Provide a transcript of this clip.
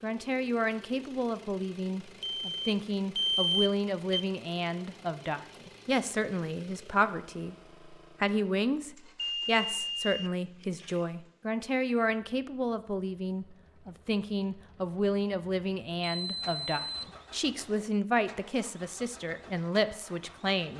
Grantaire, you are incapable of believing, of thinking, of willing, of living, and of dying. Yes, certainly, his poverty. Had he wings? Yes, certainly, his joy. Grantaire, you are incapable of believing, of thinking, of willing, of living, and of dying. Cheeks which invite the kiss of a sister, and lips which claim